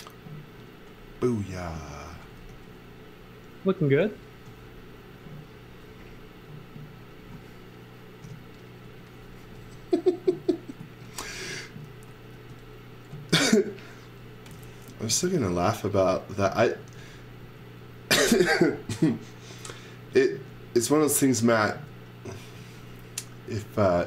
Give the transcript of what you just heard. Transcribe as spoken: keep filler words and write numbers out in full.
Booyah. Looking good. I'm still gonna laugh about that. I it it's one of those things, Matt. If uh,